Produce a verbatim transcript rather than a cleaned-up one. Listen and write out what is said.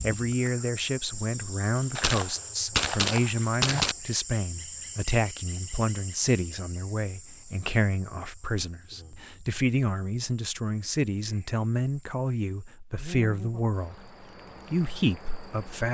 Every year their ships went round the coasts from Asia Minor to Spain, attacking and plundering cities on their way, and carrying off prisoners, defeating armies and destroying cities until men call you the fear of the world. You heap up fat